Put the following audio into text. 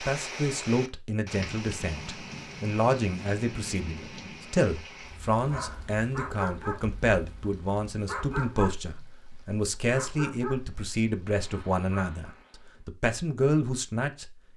passageway sloped in a gentle descent, enlarging as they proceeded. Still, Franz and the Count were compelled to advance in a stooping posture, and were scarcely able to proceed abreast of one another. The peasant girl who snatched